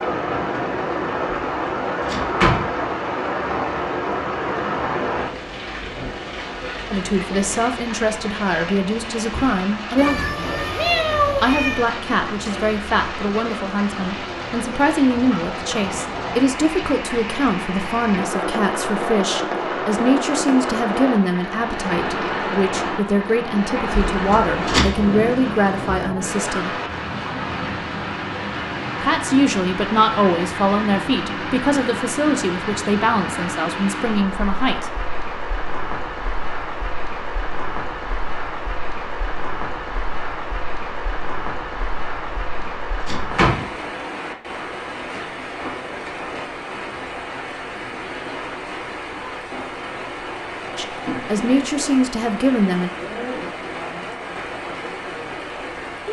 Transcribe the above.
A tweet for this self-interested hire be adduced as a crime. I have a black cat which is very fat but a wonderful huntsman, and surprisingly nimble at the chase. It is difficult to account for the fondness of cats for fish, as nature seems to have given them an appetite, which, with their great antipathy to water, they can rarely gratify unassisted. Cats usually, but not always, fall on their feet, because of the facility with which they balance themselves when springing from a height. As nature seems to have given them